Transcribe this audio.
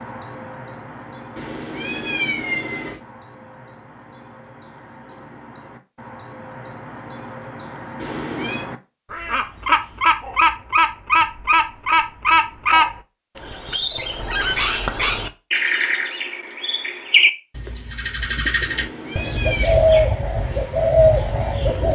(no speech)